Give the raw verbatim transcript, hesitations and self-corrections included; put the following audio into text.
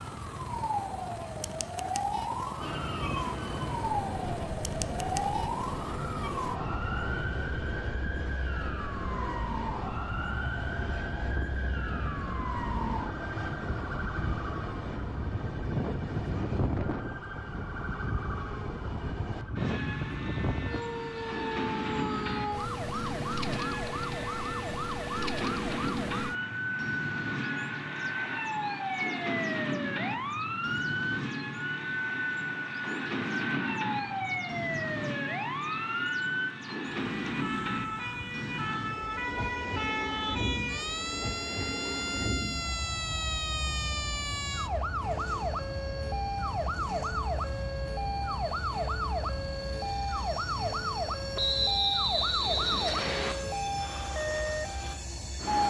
(no speech)